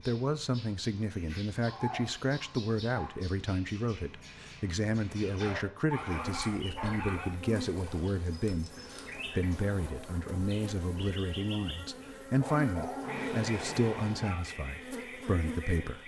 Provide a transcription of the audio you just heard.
There was something significant in the fact that she scratched the word out every time she wrote it, examined the erasure critically to see if anybody could guess at what the word had been, then buried it under a maze of obliterating lines, and finally, as if still unsatisfied, burned the paper.